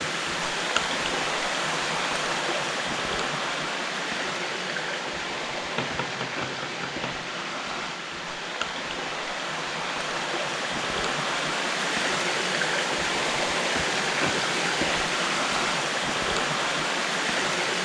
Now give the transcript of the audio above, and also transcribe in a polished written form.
(no speech)